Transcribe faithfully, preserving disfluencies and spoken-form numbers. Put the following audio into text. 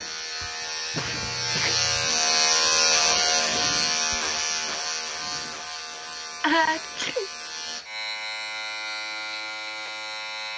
Act.